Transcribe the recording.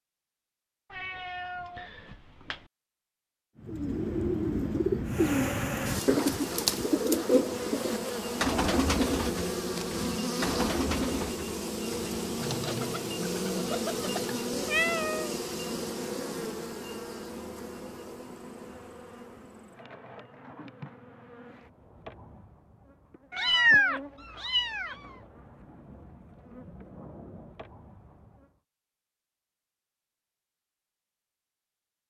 (no speech)